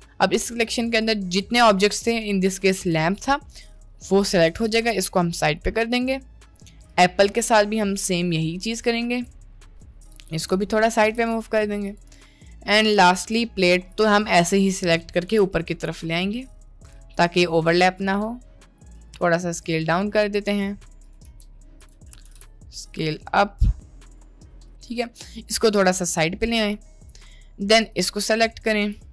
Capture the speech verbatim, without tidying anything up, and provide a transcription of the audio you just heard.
अब इस सिलेक्शन के अंदर जितने ऑब्जेक्ट्स थे, इन दिस केस लैम्प था, वो सेलेक्ट हो जाएगा। इसको हम साइड पे कर देंगे। एप्पल के साथ भी हम सेम यही चीज़ करेंगे, इसको भी थोड़ा साइड पे मूव कर देंगे। एंड लास्टली प्लेट तो हम ऐसे ही सिलेक्ट करके ऊपर की तरफ ले आएंगे ताकि ओवरलैप ना हो। थोड़ा सा स्केल डाउन कर देते हैं, स्केल अप, ठीक है। इसको थोड़ा सा साइड पे ले आएं, देन इसको सेलेक्ट करें,